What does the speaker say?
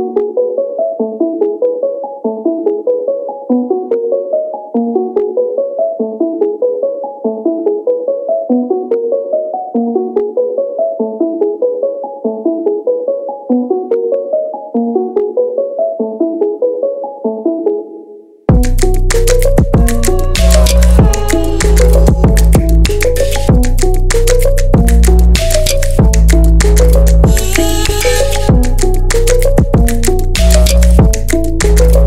(no speech)